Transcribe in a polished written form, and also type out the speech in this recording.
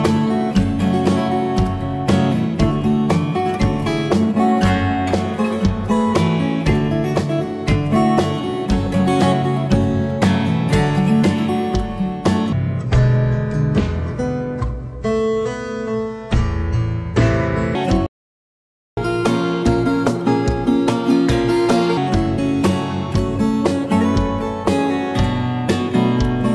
(no speech)